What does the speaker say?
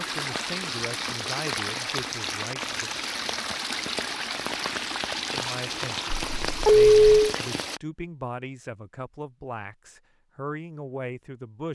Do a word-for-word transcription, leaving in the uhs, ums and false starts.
in the same direction as I did, which was right to my attention. Namely, the stooping bodies of a couple of blacks hurrying away through the bush.